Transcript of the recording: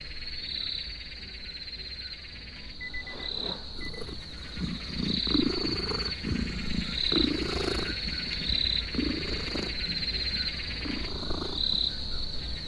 (no speech)